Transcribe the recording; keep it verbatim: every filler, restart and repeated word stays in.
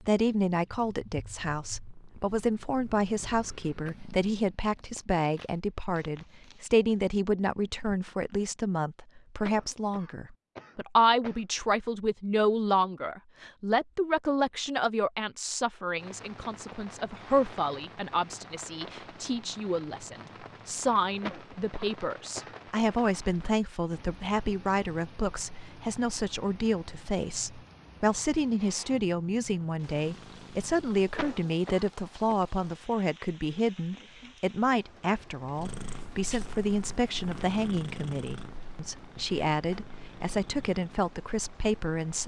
That evening I called at Dick's house, but was informed by his housekeeper that he had packed his bag and departed, stating that he would not return for at least a month, perhaps longer. But I will be trifled with no longer. Let the recollection of your aunt's sufferings in consequence of her folly and obstinacy teach you a lesson. Sign the papers. I have always been thankful that the happy writer of books has no such ordeal to face. While sitting in his studio musing one day, it suddenly occurred to me that if the flaw upon the forehead could be hidden, it might, after all, be sent for the inspection of the hanging committee. She added, as I took it and felt the crisp paper and